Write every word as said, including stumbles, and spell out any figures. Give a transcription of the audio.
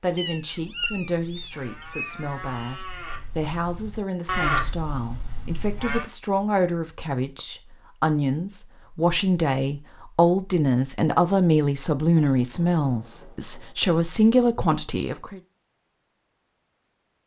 They live in cheap and dirty streets that smell bad. Their houses are in the same style, infected with the strong odour of cabbage, onions, washing day, old dinners, and other merely sublunary smells. Show a singular quantity of credulity.